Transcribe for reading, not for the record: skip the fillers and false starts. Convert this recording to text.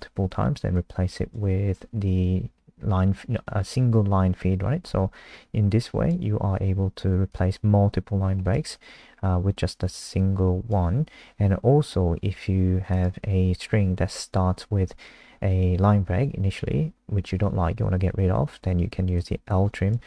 multiple times, then replace it with the a single line feed, right? So in this way you are able to replace multiple line breaks with just a single one. And also, if you have a string that starts with a line break initially, which you don't like, you want to get rid of, then you can use the L trim